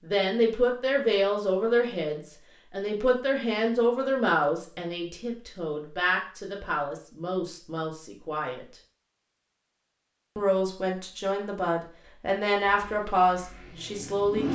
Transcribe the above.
Then they put their veils over their heads, and they put their hands over their mouths, and they tiptoed back to the palace most mousey quiet. Rose went to join the bud, and then, after a pause, she slowly